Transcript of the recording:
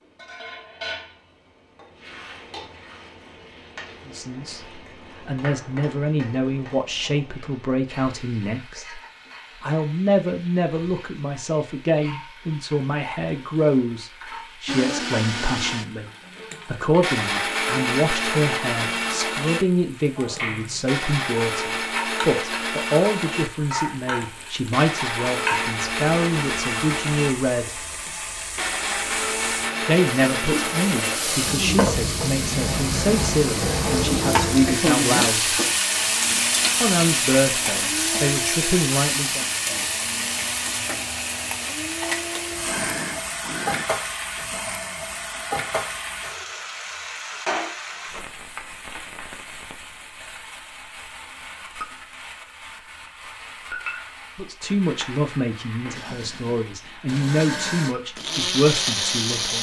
Listens, and there's never any knowing what shape it'll break out in next. I'll never look at myself again until my hair grows, she explained passionately. Accordingly, Anne washed her hair, scrubbing it vigorously with soap and water, but for all the difference it made, she might as well have been scouring its original red. Jane never put any, because she said it makes her feel so silly when she had to read it out loud. On Anne's birthday, they were tripping lightly down. Puts too much love-making into her stories, and you know too much is worse than too little.